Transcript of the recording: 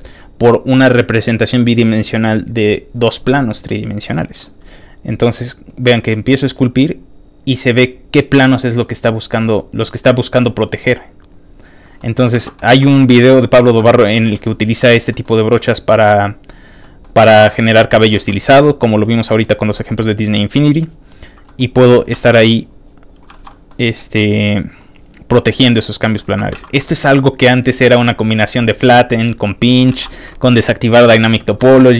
por una representación bidimensional de dos planos tridimensionales. Entonces vean que empiezo a esculpir y se ve qué planos es lo que está buscando, los que está buscando proteger. Entonces hay un video de Pablo Dobarro en el que utiliza este tipo de brochas para generar cabello estilizado, como lo vimos ahorita con los ejemplos de Disney Infinity, y puedo estar ahí protegiendo esos cambios planares. Esto es algo que antes era una combinación de flatten con pinch, con desactivar Dynamic Topology